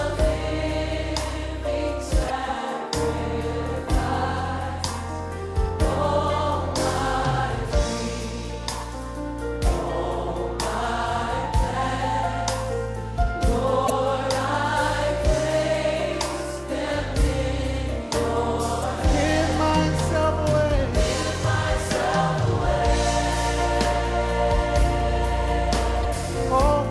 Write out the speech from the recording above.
(no speech)